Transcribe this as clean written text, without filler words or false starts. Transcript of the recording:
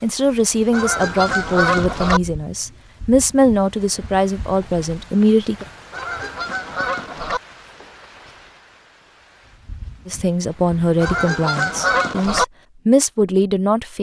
Instead of receiving this abrupt proposal with uneasiness, Miss Milner, to the surprise of all present, immediately things upon her ready compliance. Miss Woodley did not fail